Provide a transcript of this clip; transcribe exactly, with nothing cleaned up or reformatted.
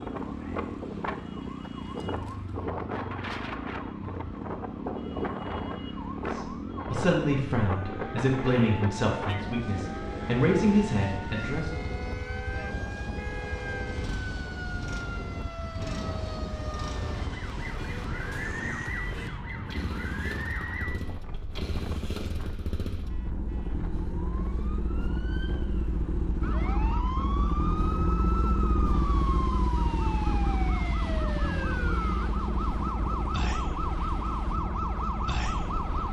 He suddenly frowned, as if blaming himself for his weakness, and raising his head, addressed